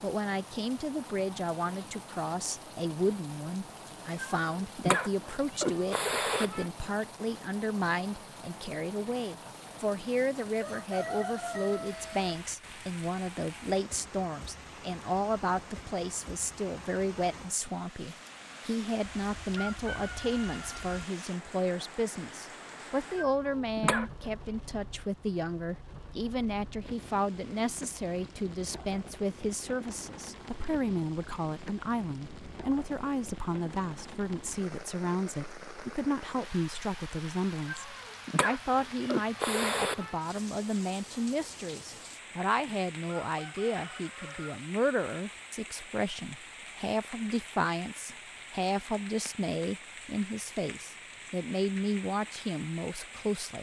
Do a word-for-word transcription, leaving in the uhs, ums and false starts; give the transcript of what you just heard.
But when I came to the bridge I wanted to cross, a wooden one, I found that the approach to it had been partly undermined and carried away. For here the river had overflowed its banks in one of the late storms, and all about the place was still very wet and swampy. He had not the mental attainments for his employer's business. But the older man kept in touch with the younger, even after he found it necessary to dispense with his services. A prairie man would call it an island, and with your eyes upon the vast, verdant sea that surrounds it, you could not help being struck at the resemblance. I thought he might be at the bottom of the mansion mysteries, but I had no idea he could be a murderer. His expression, half of defiance, half of dismay in his face, that made me watch him most closely.